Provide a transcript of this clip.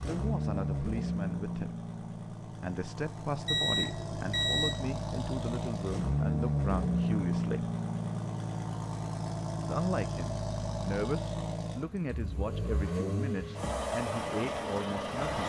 there was another policeman with him, and they stepped past the bodies and followed me into the little room and looked round curiously. Unlike him, nervous, looking at his watch every few minutes, and he ate almost nothing.